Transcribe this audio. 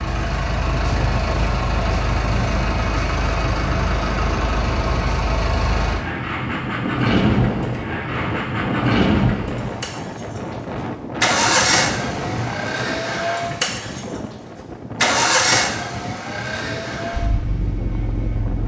(no speech)